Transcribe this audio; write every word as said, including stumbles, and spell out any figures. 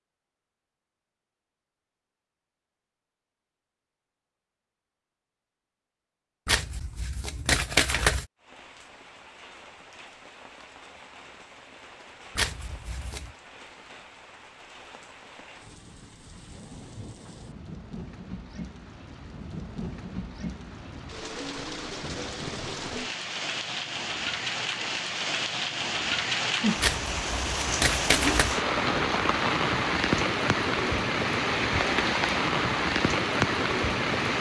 (no speech)